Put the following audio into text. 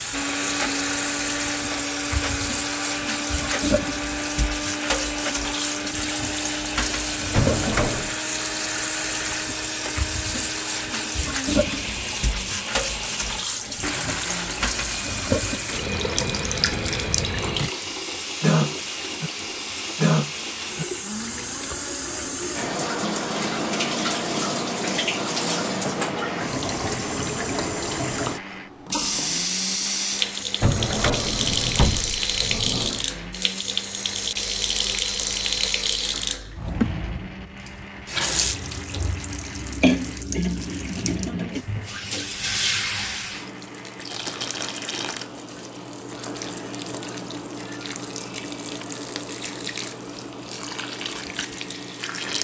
(no speech)